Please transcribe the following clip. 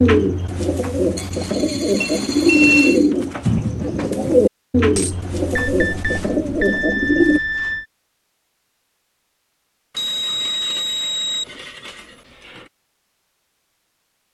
(no speech)